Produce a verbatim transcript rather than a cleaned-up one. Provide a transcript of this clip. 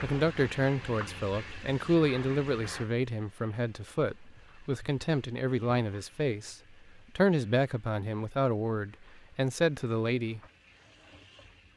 The conductor turned towards Philip, and coolly and deliberately surveyed him from head to foot, with contempt in every line of his face, turned his back upon him without a word, and said to the lady,